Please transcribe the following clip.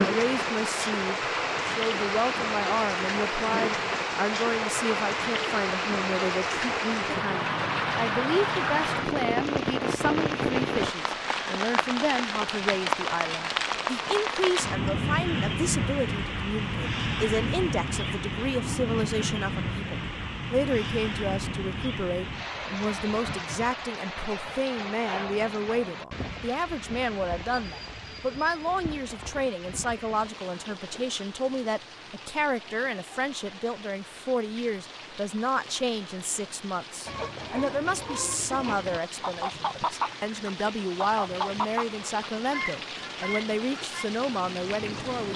I raised my seed, showed the welt on my arm, and replied, I'm going to see if I can't find a home where they will treat me kindly. I believe the best plan will be to summon the 3 fishes, and learn from them how to raise the island. The increase and refinement of this ability to communicate is an index of the degree of civilization of a people. Later he came to us to recuperate, and was the most exacting and profane man we ever waited on. The average man would have done that, but my long years of training in psychological interpretation told me that a character and a friendship built during 40 years does not change in 6 months, and that there must be some other explanation for this. Benjamin W. Wilder were married in Sacramento, and when they reached Sonoma on their wedding tour,